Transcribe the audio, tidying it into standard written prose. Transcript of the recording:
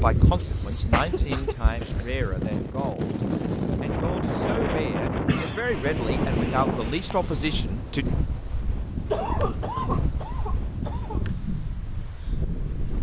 by consequence 19 times rarer than gold. And gold is so rare that very readily and without the least opposition to